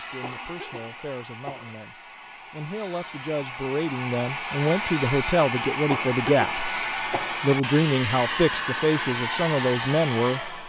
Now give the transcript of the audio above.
in the personal affairs of mountain men. And Hale left the judge berating them and went to the hotel to get ready for the gap, little dreaming how fixed the faces of some of those men were